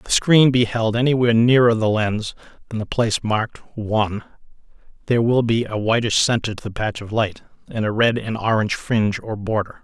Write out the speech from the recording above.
the screen be held anywhere nearer the lens than the place marked 1, there will be a whitish center to the patch of light and a red and orange fringe or border.